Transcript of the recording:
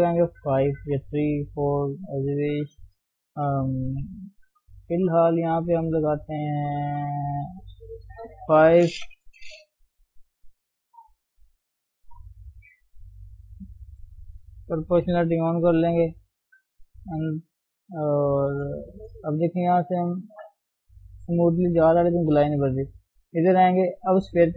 जाएंगे 5 या 3, 4 as wish. फिलहाल यहाँ पे हम लगाते हैं 5। प्रोपोर्शनलिटी ऑन कर लेंगे और अब देखिए यहाँ से हम स्मूथली जा रहा है लेकिन गुलाई नहीं बढ़ रही। इधर आएंगे अब स्फीयर